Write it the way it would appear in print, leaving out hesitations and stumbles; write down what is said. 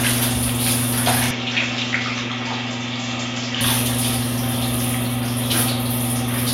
(no speech)